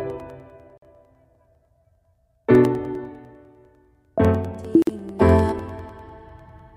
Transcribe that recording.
(no speech)